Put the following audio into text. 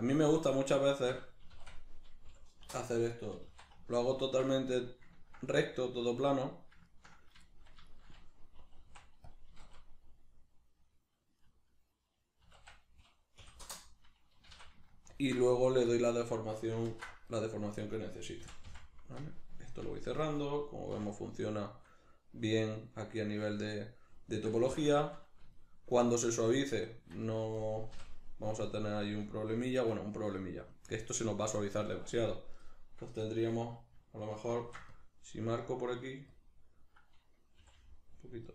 A mí me gusta muchas veces hacer esto. Lo hago totalmente recto, todo plano. Y luego le doy la deformación que necesito. ¿Vale? Esto lo voy cerrando. Como vemos, funciona bien aquí a nivel de topología. Cuando se suavice no vamos a tener ahí un problemilla. Bueno, un problemilla. Esto se nos va a suavizar demasiado. Entonces tendríamos, a lo mejor, si marco por aquí, un poquito.